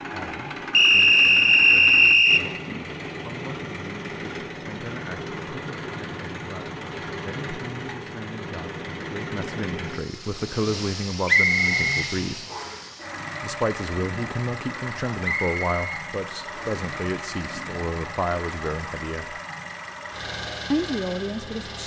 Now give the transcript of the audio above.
with the colours waving above them in the gentle breeze. Despite his will, he could not keep from trembling for a while, but presently it ceased, although the fire was growing heavier. And the audience would have